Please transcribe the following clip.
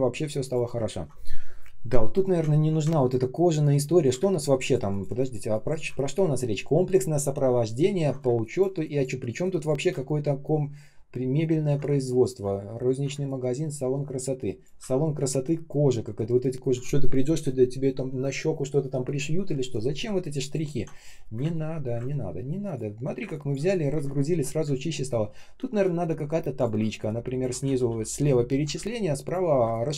вообще все стало хорошо. Да, вот тут, наверное, не нужна вот эта кожаная история. Что у нас вообще там? Подождите, а про что у нас речь? Комплексное сопровождение по учету и причем тут вообще какое-то мебельное производство, розничный магазин, салон красоты. Салон красоты, кожа какая-то. Вот эти кожи, что ты придешь, что тебе там на щеку что-то там пришьют или что? Зачем вот эти штрихи? Не надо, не надо, не надо. Смотри, как мы взяли и разгрузили, сразу чище стало. Тут, наверное, надо какая-то табличка. Например, снизу слева перечисление, а справа